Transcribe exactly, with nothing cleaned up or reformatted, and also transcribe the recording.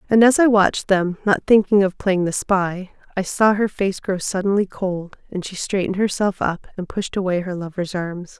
And as I watched them, not thinking of playing the spy, I saw her face grow suddenly cold, and she straightened herself up and pushed away her lover's arms.